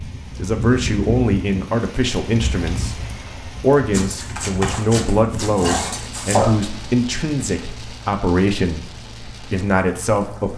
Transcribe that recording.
is a virtue only in artificial instruments, organs in which no blood flows, and whose intrinsic operation is not itself a